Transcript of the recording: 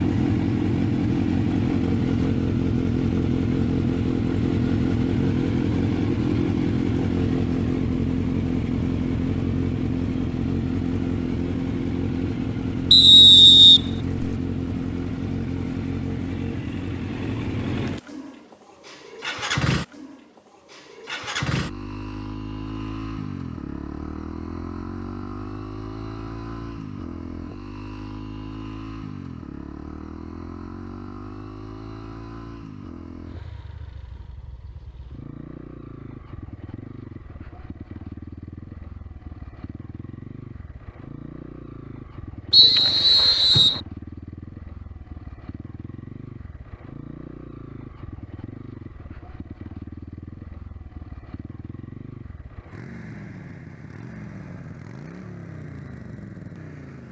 (no speech)